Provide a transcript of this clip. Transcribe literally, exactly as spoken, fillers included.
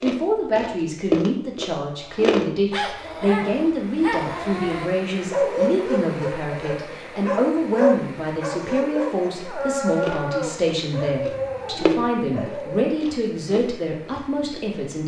Before the batteries could meet the charge clearing the ditch, they gained the redoubt through the embrasures, leaping over the parapet and overwhelming by their superior force the small party stationed there, to find them ready to exert their utmost efforts in